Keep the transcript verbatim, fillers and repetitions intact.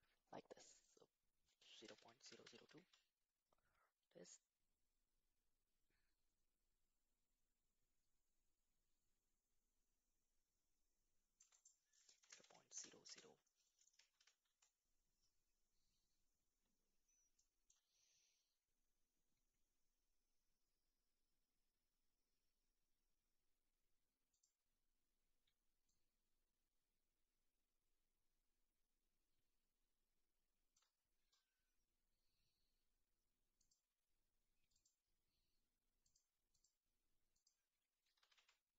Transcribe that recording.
like this. So zero point zero zero two test. zero point zero zero